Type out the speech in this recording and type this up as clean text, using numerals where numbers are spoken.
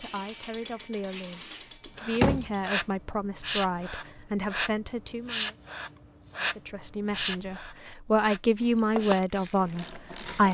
I carried off Leoline, viewing her as my promised bride, and have sent her to my the trusty messenger, where I give you my word of honour I